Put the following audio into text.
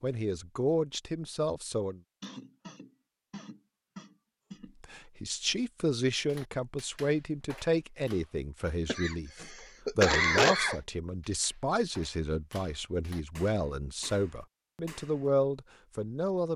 when he has gorged himself so his chief physician can persuade him to take anything for his relief, though he laughs at him and despises his advice when he is well and sober. Into the world for no other